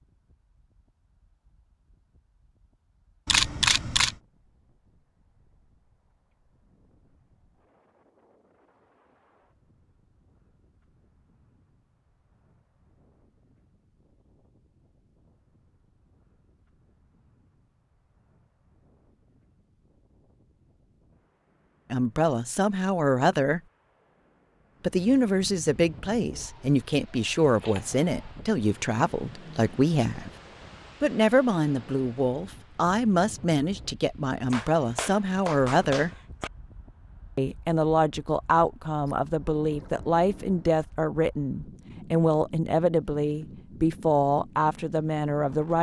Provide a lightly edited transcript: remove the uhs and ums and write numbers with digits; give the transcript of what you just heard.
Umbrella somehow or other. But the universe is a big place, and you can't be sure of what's in it till you've traveled, like we have. But never mind the blue wolf. I must manage to get my umbrella somehow or other. And the logical outcome of the belief that life and death are written and will inevitably befall after the manner of the writer.